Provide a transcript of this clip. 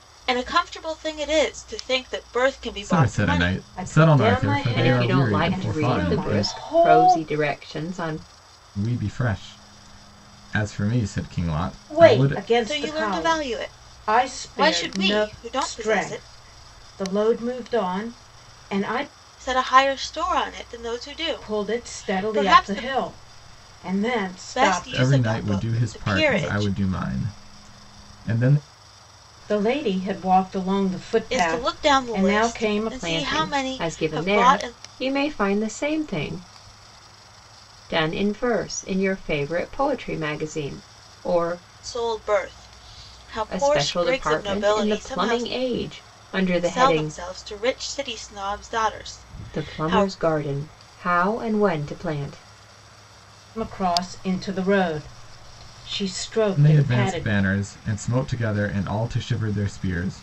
And a comfortable thing it is to think that birth can be bought with money. I sit down my head. And if you don't like to read the brisk, prosy directions, we be fresh. As for me, said King Lot, wait, against so you learn to value it. I spared Why should we, who don't possess it? The load moved on, and I set a higher store on it than those who do. Pulled it steadily up the hill, and then stopped. Every knight would do his part as I would do mine. And then the lady had walked along the footpath, to look down the and list now came a planting. How many as given there, you may find the same thing done in verse in your favorite poetry magazine, or sold birth. How a special department in the plumbing age under the heading themselves to rich city snobs' daughters. The plumber's garden. How and when to plant. Across into the road. She stroked and they advanced banners and smote together, and all to shiver their spears.